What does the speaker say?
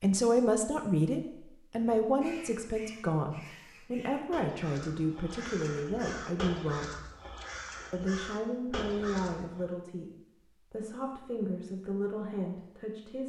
And so I must not read it, and my 1 and 6pence gone. Whenever I try to do particularly right, I do wrong. But the shining, tiny line of little teeth, the soft fingers of the little hand touched his